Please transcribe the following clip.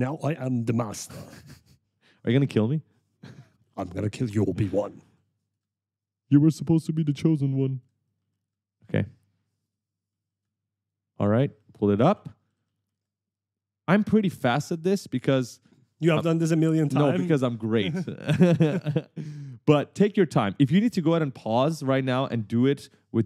Now I am the master. Are you going to kill me? I'm going to kill you, Obi-Wan. You were supposed to be the chosen one. Okay. All right. Pull it up. I'm pretty fast at this because... You have done this a million times? No, because I'm great. But take your time. If you need to go ahead and pause right now and do it with